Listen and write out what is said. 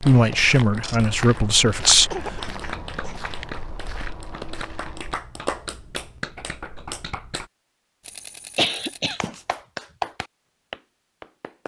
Moonlight shimmered on its rippled surface.